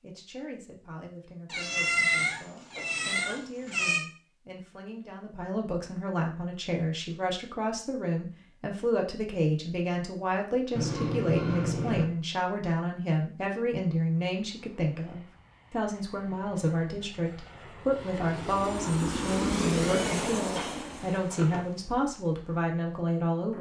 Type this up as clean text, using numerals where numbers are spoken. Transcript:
"It's Cherry," said Polly, lifting her finger. And "Oh dear me!" And flinging down the pile of books on her lap on a chair, she rushed across the room and flew up to the cage and began to wildly gesticulate and explain and shower down on him every endearing name she could think of. 1,000 square miles of our district, what with our falls and the streams and the work and fields, I don't see how it is possible to provide medical aid all over.